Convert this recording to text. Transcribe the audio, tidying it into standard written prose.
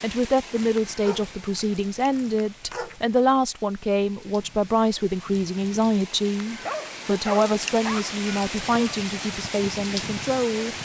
And with that the middle stage of the proceedings ended, and the last one came, watched by Bryce with increasing anxiety. But however strenuously he might be fighting to keep his face under control,